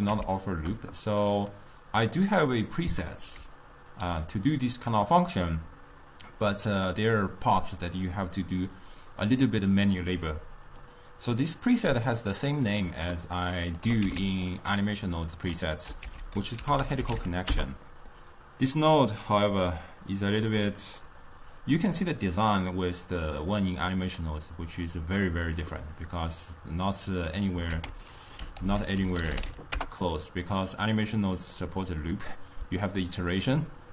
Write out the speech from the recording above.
not our for loop. So I do have a presets to do this kind of function, but there are parts that you have to do a little bit of manual labor. So this preset has the same name as I do in animation nodes presets, which is called helical connection. This node, however, is a little bit, you can see the design with the one in animation nodes, which is very, very different, because not anywhere close, because animation nodes support a loop. You have the iteration,